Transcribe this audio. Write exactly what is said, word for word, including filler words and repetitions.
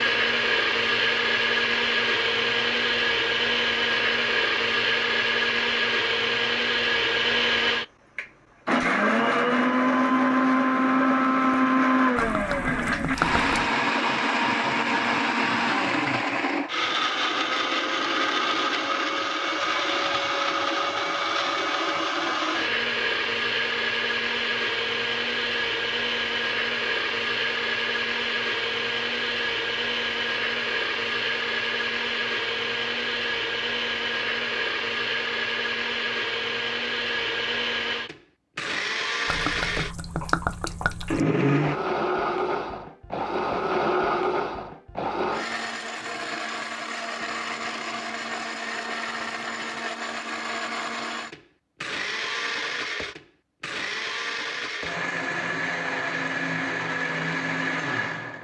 (no speech)